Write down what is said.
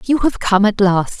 You have come at last.